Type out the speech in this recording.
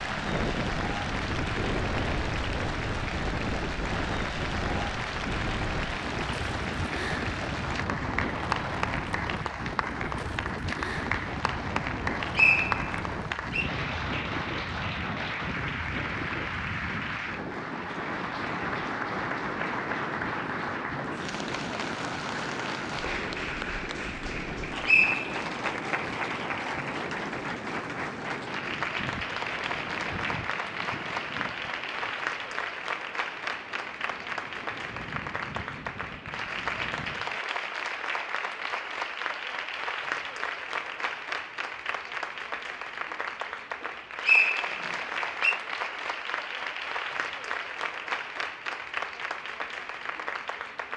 (no speech)